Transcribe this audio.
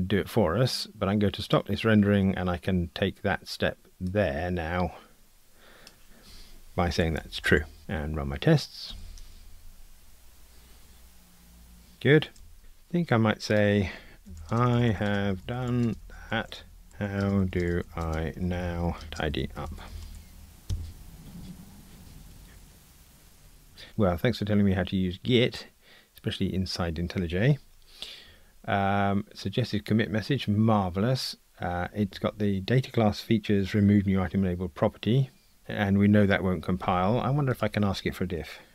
do it for us, but I can go to stock list rendering and I can take that step there now by saying that's true and run my tests. Good. I think I might say I have done that. How do I now tidy up? Well, thanks for telling me how to use Git, especially inside IntelliJ. Suggested commit message, marvelous. It's got the data class features remove new item labeled property, and we know that won't compile. I wonder if I can ask it for a diff.